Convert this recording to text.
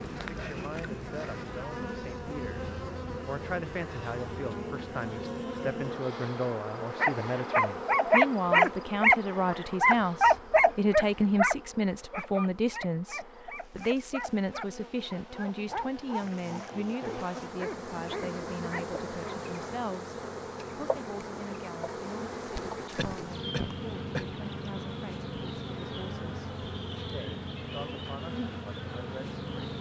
Fix your mind and set on the dome of St. Peter's. Or try to fancy how you'll feel the first time you step into a gondola or see the Mediterranean. Meanwhile, the Count had arrived at his house. It had taken him 6 minutes to perform the distance, but these 6 minutes were sufficient to induce 20 young men who knew the price of the equipage they had been unable to purchase themselves, to put their horses in a gallop in order to see the rich foreigner who had afforded the 20,000 francs apiece for his horses. Stay, dawn's upon us, but the red spring